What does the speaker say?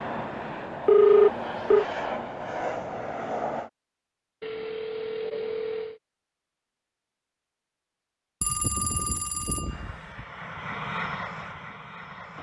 (no speech)